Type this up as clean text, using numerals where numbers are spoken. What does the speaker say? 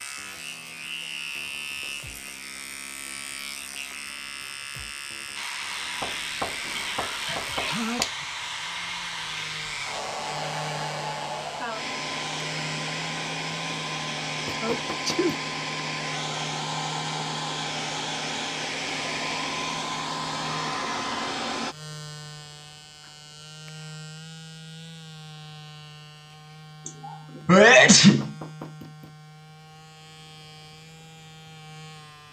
(no speech)